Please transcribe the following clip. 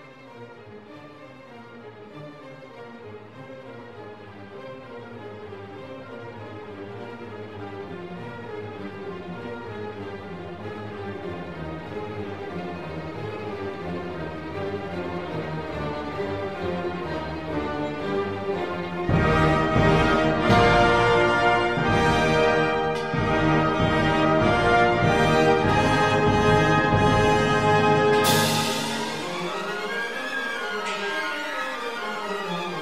(no speech)